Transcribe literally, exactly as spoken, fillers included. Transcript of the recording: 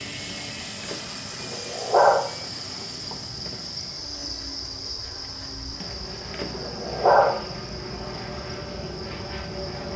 (no speech)